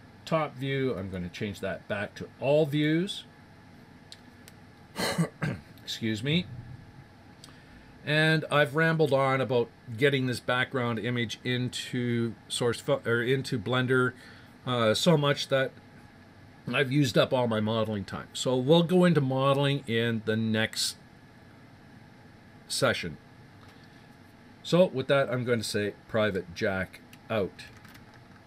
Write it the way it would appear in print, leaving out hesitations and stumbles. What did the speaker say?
top view. I'm going to change that back to all views. Excuse me. And I've rambled on about getting this background image into into Blender so much that I've used up all my modeling time. So we'll go into modeling in the next session. So with that, I'm going to say private jack out.